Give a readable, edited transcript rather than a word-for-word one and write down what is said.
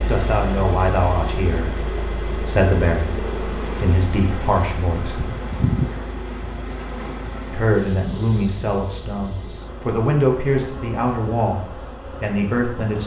"Dost thou know why thou art here?" said the Baron, in his deep, harsh voice, heard in that gloomy cell of stone. For the window pierced the outer wall, and the earth lent its